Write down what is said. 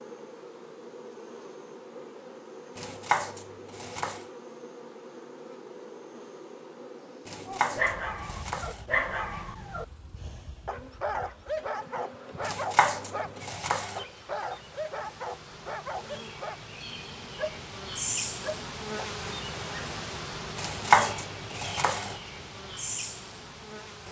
(no speech)